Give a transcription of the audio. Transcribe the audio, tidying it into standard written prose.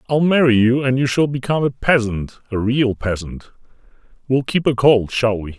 I'll marry you and you shall become a peasant, a real peasant. We'll keep a colt, shall we?